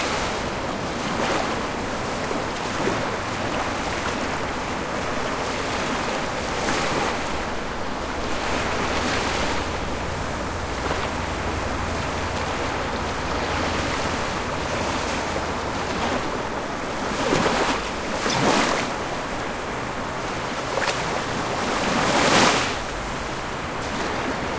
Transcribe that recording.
(no speech)